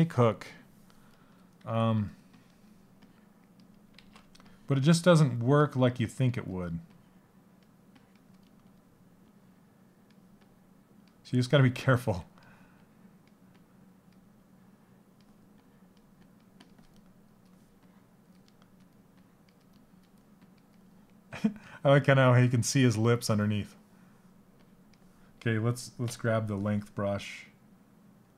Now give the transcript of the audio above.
Cook. But it just doesn't work like you think it would. So you just got to be careful. I like how he can see his lips underneath. Okay, let's grab the length brush.